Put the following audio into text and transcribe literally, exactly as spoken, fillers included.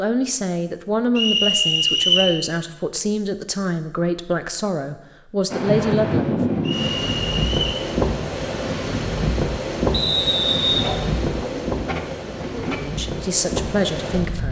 I will only say that one among the blessings which arose out of what seemed at the time a great black sorrow was that Lady Ludlow, it is such a pleasure to think of her.